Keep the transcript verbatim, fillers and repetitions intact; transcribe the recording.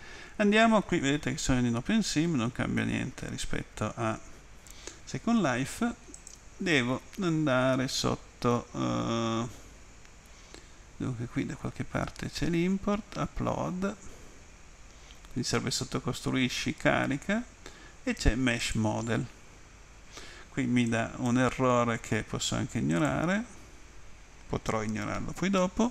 Andiamo qui, vedete che sono in OpenSim, non cambia niente rispetto a Second Life. Devo andare sotto, uh, dunque qui da qualche parte c'è l'import, upload, quindi serve sotto costruisci, carica, e c'è mesh model. Qui mi dà un errore che posso anche ignorare, potrò ignorarlo poi dopo.